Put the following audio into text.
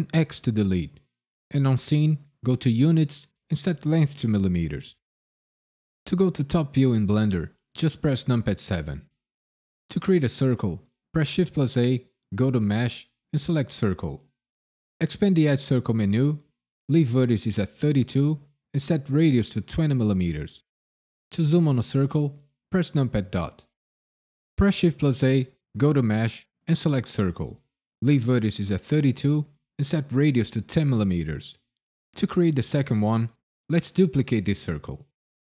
and X to delete, and on scene, go to Units and set length to millimeters. To go to top view in Blender, just press numpad 7. To create a circle, press Shift+A, go to Mesh and select Circle. Expand the Add Circle menu, leave vertices at 32 and set radius to 20 millimeters. To zoom on a circle, press numpad dot. Press Shift+A, go to Mesh and select Circle. Leave vertices at 32 and set radius to 10 millimeters. To create the second one, let's duplicate this circle.